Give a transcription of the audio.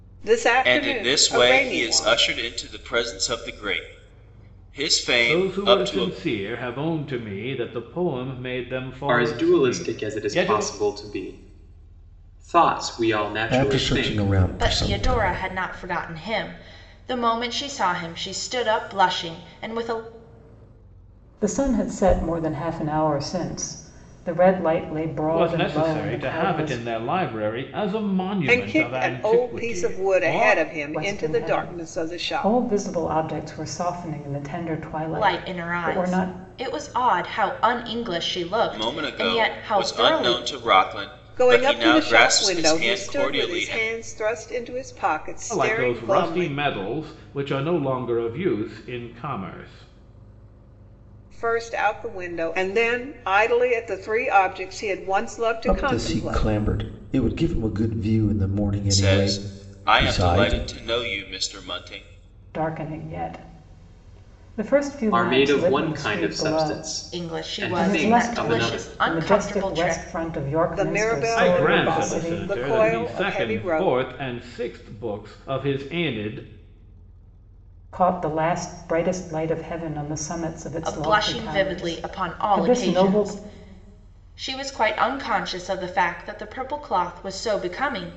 This afternoon, and in this way he is ushered into the presence of the great. His fame, those who are sincere have owned to me that the poem made them fall asleep. Are as dualistic as it is possible to be. Thoughts we all naturally think. But Theodora had not forgotten him. The moment she saw him, she stood up blushing, and with a... The sun had set more than half an hour since. The red light lay broad and low. It was necessary to have it in their library as a monument of antiquity. And kicked an old piece of wood ahead of him into the darkness of the shop. All visible objects were softening in the tender twilight. Light in her eyes. It was odd how un-English she looked, and yet how was unknown to Rockland. Going up to the shop window, he stood with his hands thrust into his pockets, staring like those rusty medals which are no longer of use in commerce. First out the window, and then idly at the three objects he had once loved to contemplate. Up this he clambered. It would give him a good view in the morning anyway. Says, I am delighted to know you, Mr. Munting. Darkening yet. The first few are made of one kind of substance. English she was in that delicious, uncomfortable trip. Front of York the Mirabelle, I grant to the Senator that the second, fourth, and sixth books of his Aeneid caught the last brightest light of heaven on the summits of its lofty blushing towers. Vividly upon all occasions. She was quite unconscious of the fact that the purple cloth was so becoming.